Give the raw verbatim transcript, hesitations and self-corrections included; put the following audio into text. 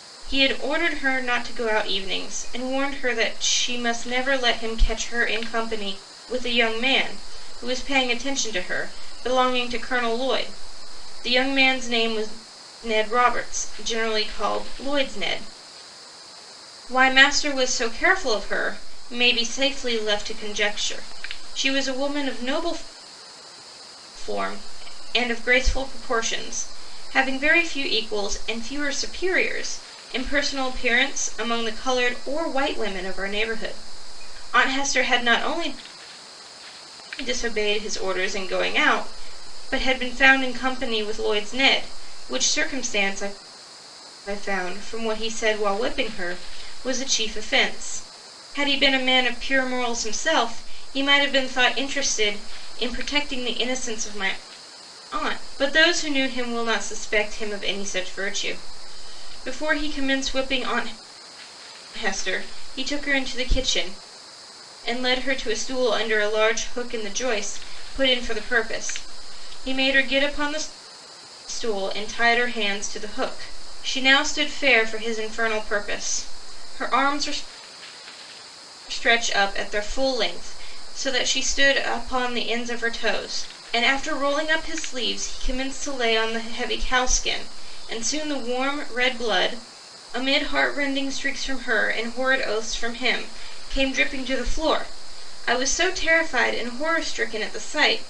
He had ordered her not to go out evenings, and warned her that she must never let him catch her in company with a young man, who was paying attention to her, belonging to Colonel Lloyd. The young man's name was Ned Roberts, generally called Lloyd's Ned. Why master was so careful of her may be safely left to conjecture. She was a woman of noble form and of graceful proportions, having very few equals and fewer superiors in personal appearance among the colored or white women of our neighborhood. Aunt Hester had not only disobeyed his orders in going out, but had been found in company with Lloyd's Ned, which circumstance I, I found, from what he said while whipping her, was a chief offense. Had he been a man of pure morals himself, he might have been thought interested in protecting the innocence of my aunt, but those who knew him will not suspect him of any such virtue. Before he commenced whipping Aunt Hester, he took her into the kitchen, and led her to a stool under a large hook in the joist put in for the purpose. He made her get upon the stool and tied her hands to the hook. She now stood fair for his infernal purpose. Her arms were stretched up at their full length, so that she stood upon the ends of her toes, and after rolling up his sleeves he commenced to lay on the heavy cowskin, and soon the warm, red blood, amid heart-rending shrieks from her and horrid oaths from him, came dripping to the floor. I was so terrified and horror-stricken at the sight